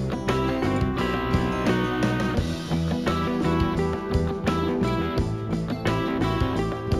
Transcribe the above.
(no speech)